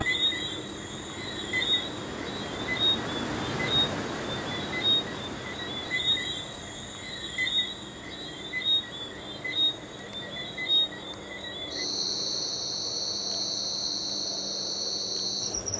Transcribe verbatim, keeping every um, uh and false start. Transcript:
(no speech)